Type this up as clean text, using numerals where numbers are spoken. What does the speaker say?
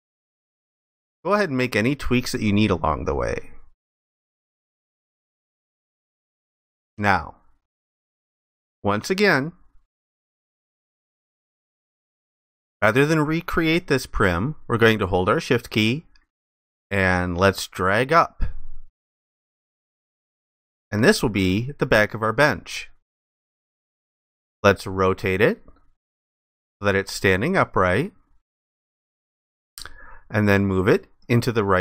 Go ahead and make any tweaks that you need along the way. Now, once again, rather than recreate this prim, we're going to hold our Shift key and let's drag up. And this will be the back of our bench. Let's rotate it so that it's standing upright, and then move it into the right